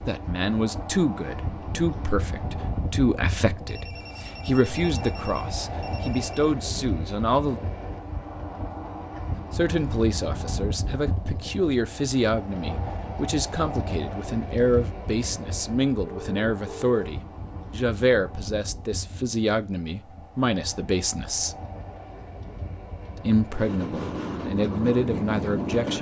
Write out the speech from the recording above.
That man was too good, too perfect, too affected. He refused the cross. He bestowed sous on all the... Certain police officers have a peculiar physiognomy which is complicated with an air of baseness mingled with an air of authority. Javert possessed this physiognomy minus the baseness. Impregnable, and admitted of neither objection